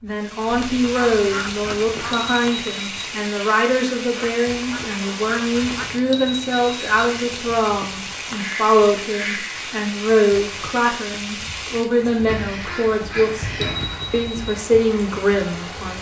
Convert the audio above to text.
Then on he rode, nor looked behind him, and the riders of the Barons and the Wormies drew themselves out of the throng and followed him, and rode clattering over the meadow towards Wolf's Pit. The Barons were sitting grim upon